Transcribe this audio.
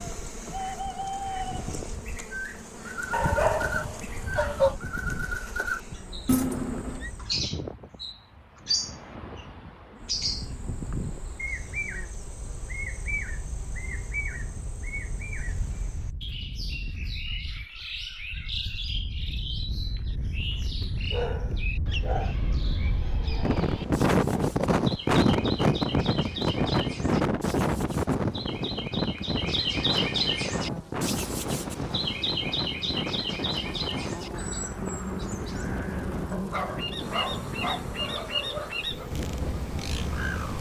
(no speech)